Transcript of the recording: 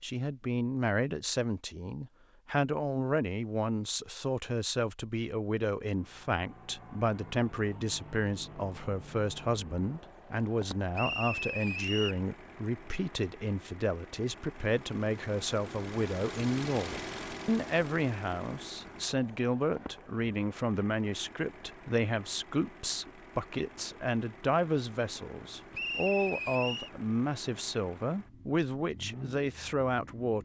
She had been married at 17, had already once thought herself to be a widow in fact by the temporary disappearance of her first husband, and was now, after enduring repeated infidelities, prepared to make herself a widow in law. "In every house," said Gilbert, reading from the manuscript, "they have scoops, buckets, and divers vessels, all of massive silver, with which they throw out water